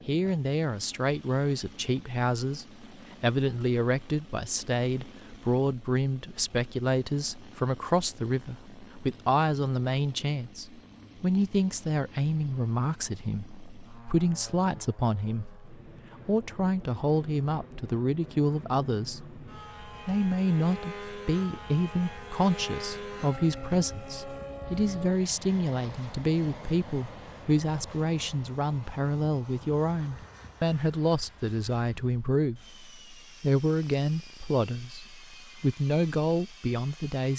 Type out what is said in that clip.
Here and there are straight rows of cheap houses, evidently erected by staid, broad brimmed speculators from across the river, with eyes on the main chance, when he thinks they are aiming remarks at him, putting slights upon him, or trying to hold him up to the ridicule of others. They may not be even conscious of his presence. It is very stimulating to be with people whose aspirations run parallel with your own. Man had lost the desire to improve. There were again plodders, with no goal beyond the day's